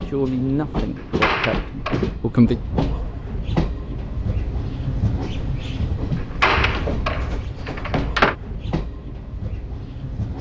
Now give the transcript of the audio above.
Surely nothing will convince.